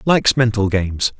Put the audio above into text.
likes mental games.